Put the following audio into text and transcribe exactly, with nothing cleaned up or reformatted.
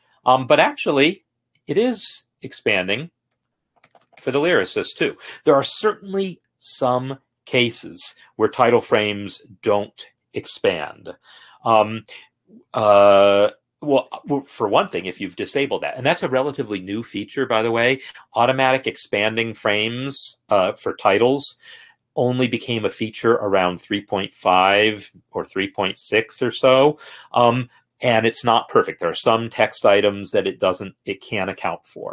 Um, but actually, it is expanding for the lyricist, too. There are certainly some cases where title frames don't expand. Um, uh, well, for one thing, if you've disabled that, and that's a relatively new feature, by the way, automatic expanding frames uh, for titles only became a feature around three point five or three point six or so. Um, and it's not perfect. There are some text items that it doesn't, it can't account for.